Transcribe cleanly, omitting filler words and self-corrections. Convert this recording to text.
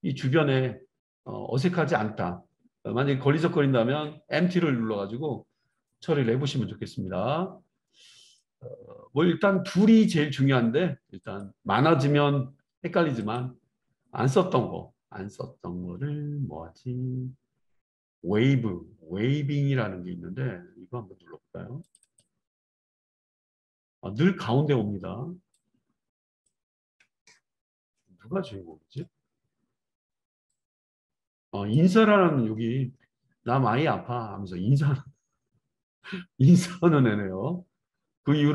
이 주변에 어색하지 않다. 만약에 걸리적거린다면 empty를 눌러가지고 처리를 해보시면 좋겠습니다. 뭐 일단 둘이 제일 중요한데 일단 많아지면 헷갈리지만 안 썼던 거를 뭐하지? 웨이빙이라는 게 있는데 이거 한번 눌러볼까요? 늘 가운데 옵니다. 누가 주인공이지? 인사라는 여기 나 많이 아파 하면서 인사하는 애네요. 그 이유는